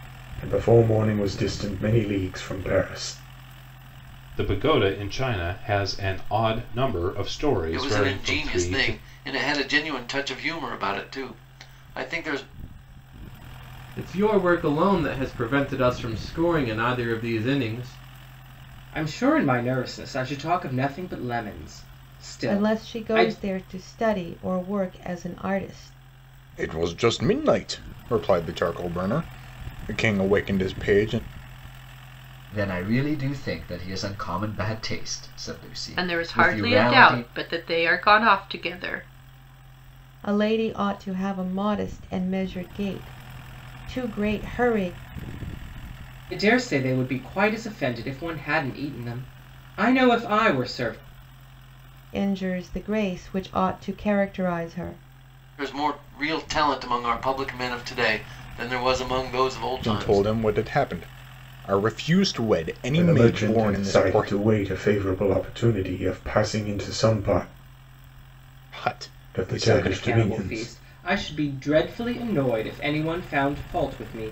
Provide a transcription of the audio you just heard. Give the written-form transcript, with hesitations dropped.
and before morning was distant many leagues from Paris. The pagoda in China has an odd number of stories. It was an ingenious thing, and it had a genuine touch of humor about it, too. I think there's... It's your work alone that has prevented us from scoring in either of these innings. I'm sure in my nervousness I should talk of nothing but lemons. Still, unless she goes there to study or work as an artist. It was just midnight, replied the charcoal burner. The king awakened his page and... Then I really do think that he has uncommon bad taste, said Lucy. And there is hardly a doubt but that they are gone off together. A lady ought to have a modest and measured gait. Too great hurry. I dare say they would be quite as offended if one hadn't eaten them. I know if I were served. Injures the grace which ought to characterize her. There's more real talent among our public men of today than there was among those of old times. Told him what had happened. I refused to wed any maid born in this port. To wait a favorable opportunity of passing into some part of the Turkish dominions. I should be dreadfully annoyed if anyone found fault with me.